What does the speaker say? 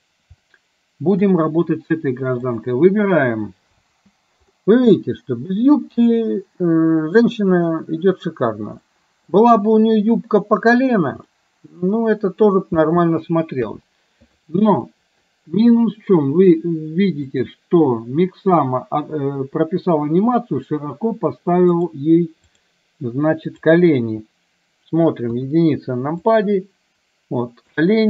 Будем работать с этой гражданкой. Выбираем. Вы видите, что без юбки женщина идет шикарно. Была бы у нее юбка по колено, ну это тоже нормально смотрелось. Но минус в чем? Вы видите, что Миксама прописал анимацию, широко поставил ей, значит, колени. Смотрим, единица на нампаде. Вот, колени.